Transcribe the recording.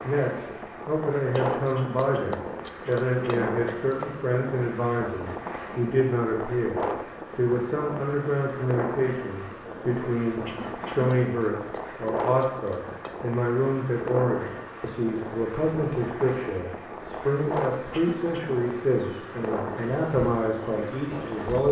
Next, how could I have come by them? Evidently I had certain friends and advisors who did not appear. There was some underground communication between Stonyhurst or Oscar and my rooms at Oregon. These repugnant description springs up 3 centuries since and was anatomized by each